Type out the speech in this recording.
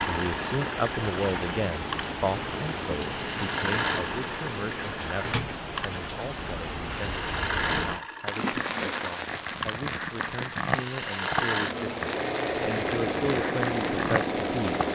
When he was soon up in the world again, bought and sold, became a richer merchant than ever, and was altogether contented with his small privateership life. At length he returned to keener and maturer wisdom, and to a sort of friendly professed peace.